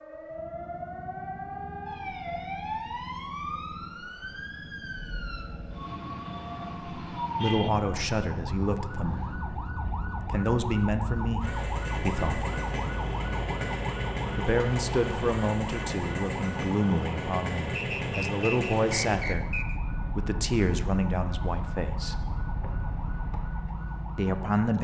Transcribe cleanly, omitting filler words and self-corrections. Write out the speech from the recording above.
Little Otto shuddered as he looked at them. Can those be meant for me? He thought. The Baron stood for a moment or two, looking gloomily upon him, as the little boy sat there, with the tears running down his white face. Dear Pan the